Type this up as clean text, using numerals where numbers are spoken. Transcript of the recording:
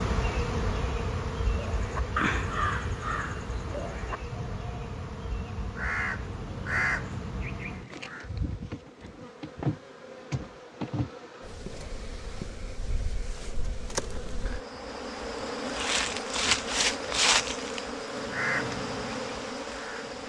(no speech)